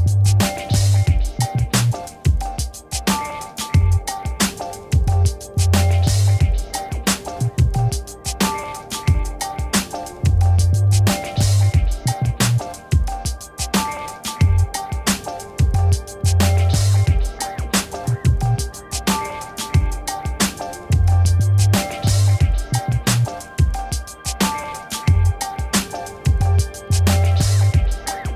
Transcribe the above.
(no speech)